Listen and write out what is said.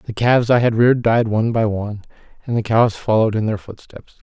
The calves I had reared died one by one, and the cows followed in their footsteps.